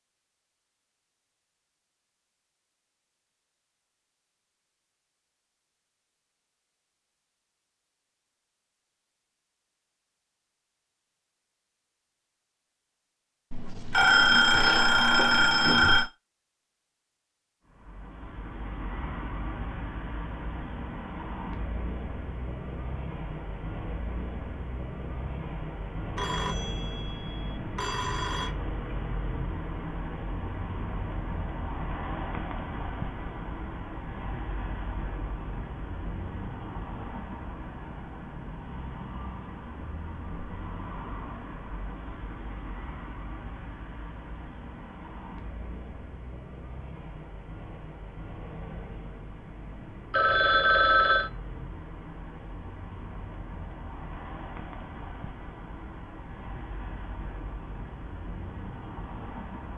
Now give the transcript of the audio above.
(no speech)